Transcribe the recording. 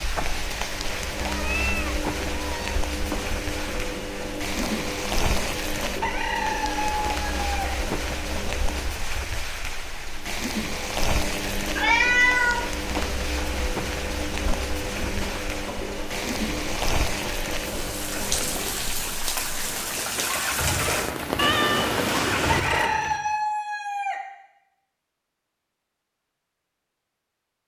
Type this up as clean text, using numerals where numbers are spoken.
(no speech)